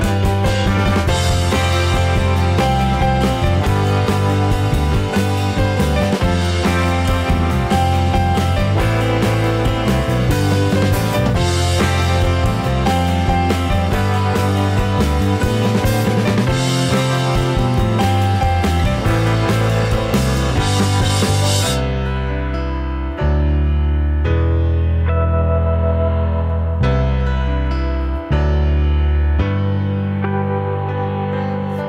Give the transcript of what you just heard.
(no speech)